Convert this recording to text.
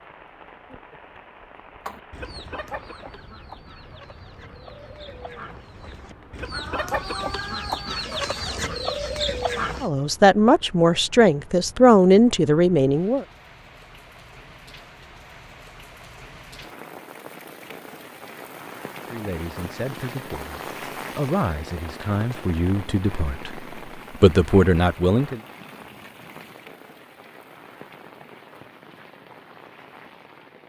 Follows that much more strength is thrown into the remaining work. Three ladies and said to the porter, "Arise, it is time for you to depart." But the porter, not willing to,